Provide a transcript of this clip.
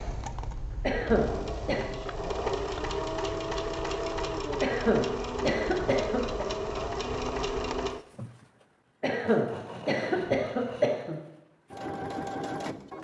(no speech)